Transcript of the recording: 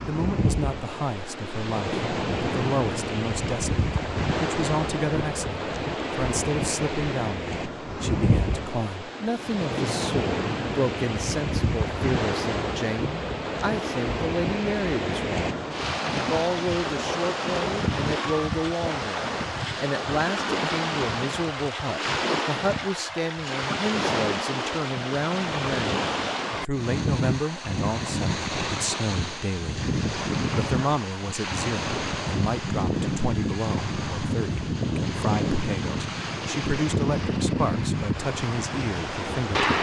The moment was not the highest of her life, but the lowest and most desolate, which was altogether excellent, for instead of slipping downward, she began to climb. Nothing of the sort, broke in sensible, fearless little Jane. I think the Lady Mary was wrong. The ball rolled a short way, and it rolled a long way, and at last it came to a miserable hut. The hut was standing on hinge legs and turning round and round. Through late November and all summer, it snowed daily. The thermometer was at 0, and might drop to 20 below, or 30, and fried potatoes. She produced electric sparks by touching his ear with her fingertips.